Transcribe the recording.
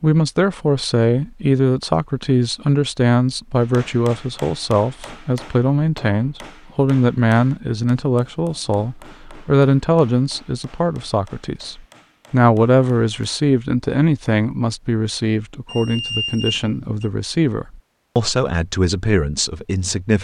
We must therefore say either that Socrates understands by virtue of his whole self, as Plato maintained, holding that man is an intellectual soul, or that intelligence is a part of Socrates. Now, whatever is received into anything must be received according to the condition of the receiver. Also add to his appearance of insignificance